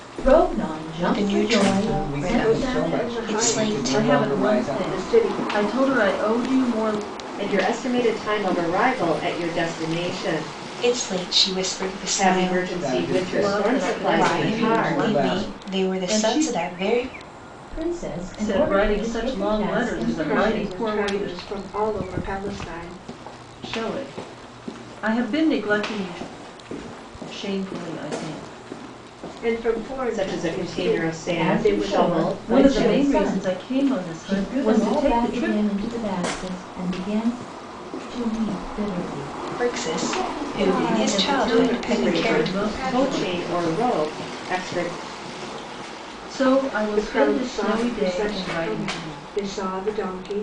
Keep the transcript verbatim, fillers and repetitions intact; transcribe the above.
Road nine jump the new joy. It's like I haven't once in the city. I told her I owed you more. And your estimated time of arrival at your destination. It's late, she whispered with a smile. Have emergency winter storm supplies in the car. Believe me, they were the sons of that very princess. Instead of writing such long letters as I'm writing poor waiters from all over Palestine. Show it. I have been neglecting you. Shamefully, I think. And from foreign, such as a container of sand, a shovel. One of the main reasons I came on this hunt was to take the trip into the basket and began to weep bitterly. Brixus, who in his childhood had been carried boat chain or rope, expert. So I was spend a snowy day in writing. They saw the donkey.